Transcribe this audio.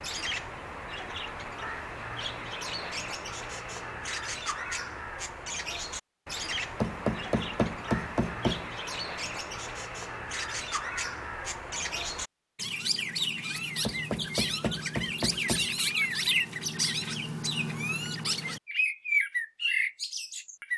(no speech)